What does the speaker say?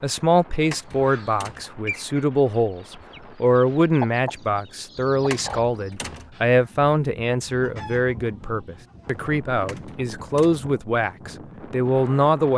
A small pasteboard box with suitable holes, or a wooden matchbox thoroughly scalded, I have found to answer a very good purpose. To creep out is closed with wax. They will gnaw the wax